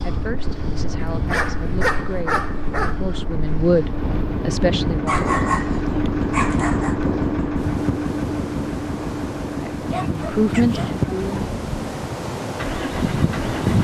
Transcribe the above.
At first, Mrs. Halifax had looked grave, like most women would, especially one. Improvement